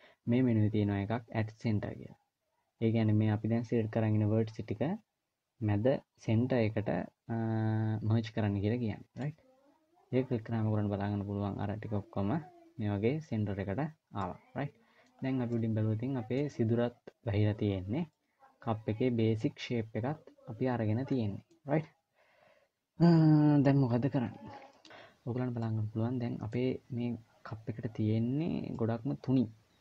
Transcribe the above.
මේ මෙනුවේ තියෙනවා එකක් at center කියලා. ඒ කියන්නේ මේ අපි දැන් select කරගෙන ඉන්න words ටික මැද center එකට merge කරන්න කියලා කියන්නේ. right? ඒක ක්ලික් කරාම කරන්න බලා ගන්න පුළුවන් අර ටික ඔක්කොම මේ වගේ center එකට ආවා. right? දැන් අපි උඩින් බැලුවොත් අපේ සිදුරත් වැහිලා තියෙන්නේ. cup එකේ basic shape එකත් අපි අරගෙන තියෙන්නේ. right? දැන් මොකද කරන්නේ? ඔයගලන්ට බලන්න පුළුවන් දැන් අපේ මේ cup එකට තියෙන්නේ ගොඩක්ම තුනි.